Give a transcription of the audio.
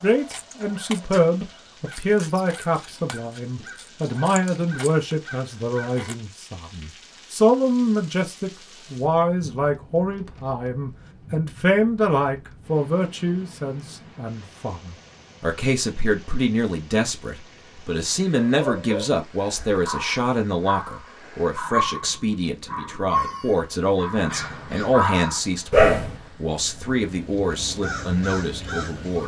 Great and superb, appears thy cap sublime, admired and worshipped as the rising sun. Solemn, majestic, wise like hoary time, and famed alike for virtue, sense, and fun. Our case appeared pretty nearly desperate, but a seaman never gives up whilst there is a shot in the locker, or a fresh expedient to be tried, or, at all events, and all hands ceased pulling, whilst 3 of the oars slipped unnoticed overboard.